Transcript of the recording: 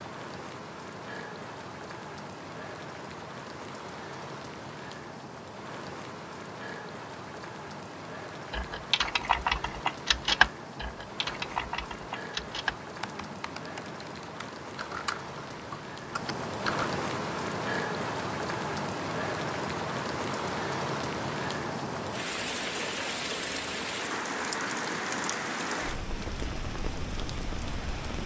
(no speech)